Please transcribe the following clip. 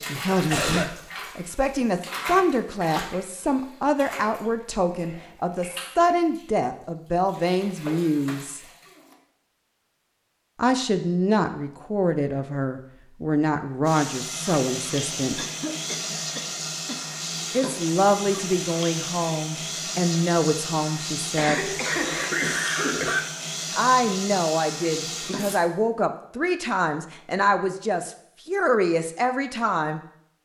She held her breath, expecting a thunderclap or some other outward token of the sudden death of Belvane's muse. I should not record it of her, were not Roger so insistent. It's lovely to be going home, and know it's home, she said. I know I did, because I woke up 3 times, and I was just furious every time.